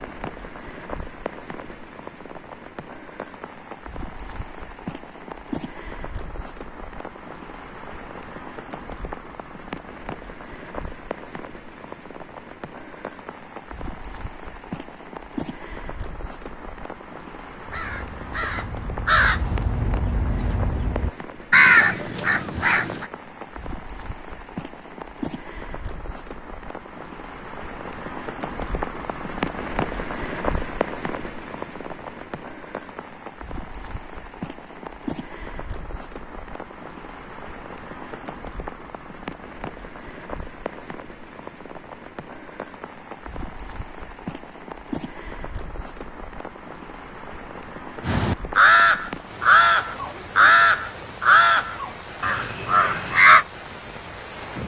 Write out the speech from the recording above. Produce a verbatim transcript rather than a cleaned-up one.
(no speech)